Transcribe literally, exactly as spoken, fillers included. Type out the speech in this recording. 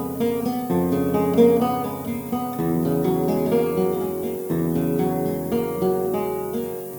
(no speech)